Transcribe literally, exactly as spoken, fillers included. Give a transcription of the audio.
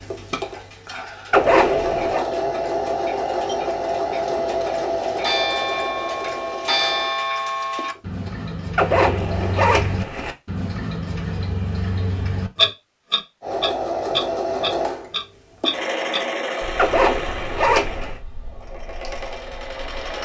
(no speech)